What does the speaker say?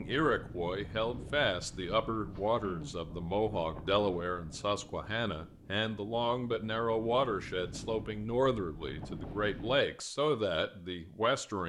Iroquois held fast the upper waters of the Mohawk, Delaware, and Susquehanna, and the long but narrow watershed sloping northerly to the Great Lakes, so that the western